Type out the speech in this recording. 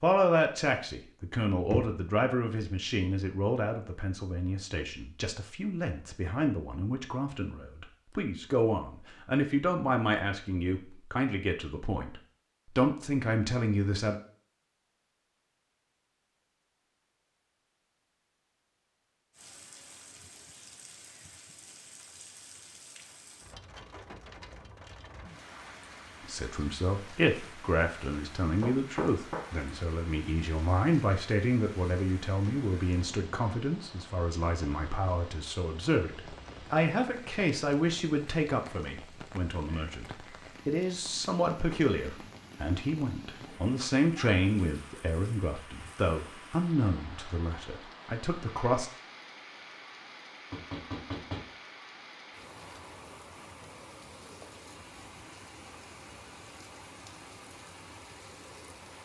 "Follow that taxi," the colonel ordered the driver of his machine as it rolled out of the Pennsylvania station, just a few lengths behind the one in which Grafton rode. "Please go on, and if you don't mind my asking you, kindly get to the point." "Don't think I'm telling you this out..." Said to himself, "If Grafton is telling me the truth, then so let me ease your mind by stating that whatever you tell me will be in strict confidence as far as lies in my power to so observe it." "I have a case I wish you would take up for me," went on the merchant. "It is somewhat peculiar." And he went on the same train with Aaron Grafton, though unknown to the latter. I took the cross...